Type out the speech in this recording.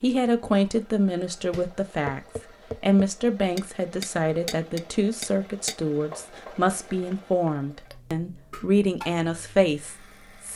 He had acquainted the minister with the facts, and Mr. Banks had decided that the 2 circuit stewards must be informed. And reading Anna's face,